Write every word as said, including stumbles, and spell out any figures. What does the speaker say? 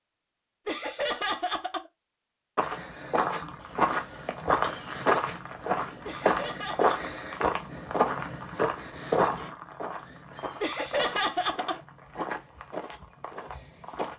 (no speech)